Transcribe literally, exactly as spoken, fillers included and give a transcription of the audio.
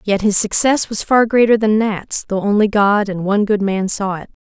Yet his success was far greater than Nat's, though only God and one good man saw it.